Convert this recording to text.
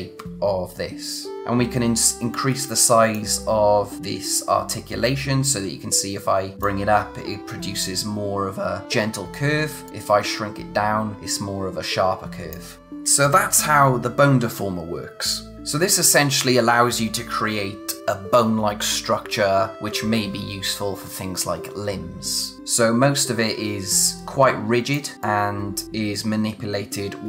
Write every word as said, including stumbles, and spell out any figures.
of this. And we can in increase the size of this articulation so that you can see if I bring it up, it produces more of a gentle curve. If I shrink it down, it's more of a sharper curve. So that's how the bone deformer works. So this essentially allows you to create a bone-like structure which may be useful for things like limbs. So most of it is quite rigid and is manipulated